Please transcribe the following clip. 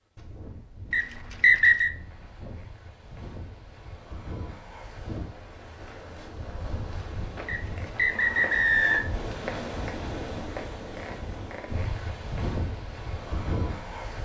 (no speech)